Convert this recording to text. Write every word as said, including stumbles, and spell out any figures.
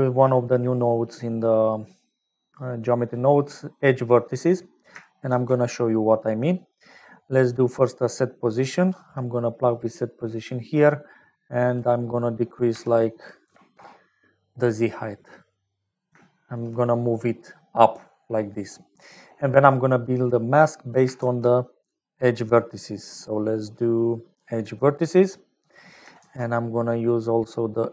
one of the new nodes in the uh, geometry nodes, edge vertices, and I'm going to show you what I mean. Let's do first a set position. I'm going to plug this set position here, and I'm going to decrease like the Z height. I'm going to move it up like this, and then I'm going to build a mask based on the edge vertices. So let's do edge vertices, and I'm going to use also the